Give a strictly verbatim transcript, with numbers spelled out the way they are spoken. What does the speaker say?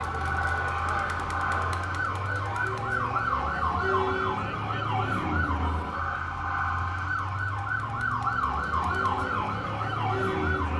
(no speech)